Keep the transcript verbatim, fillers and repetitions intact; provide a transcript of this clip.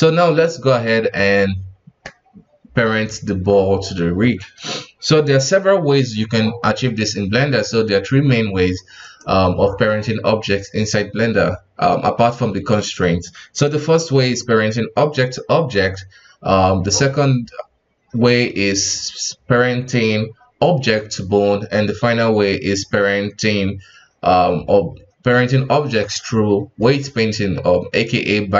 So now let's go ahead and parent the ball to the rig. So there are several ways you can achieve this in Blender. So there are three main ways um, of parenting objects inside Blender, um, apart from the constraints. So the first way is parenting object to object. Um, the second way is parenting object to bone, and the final way is parenting um, or parenting objects through weight painting, um, aka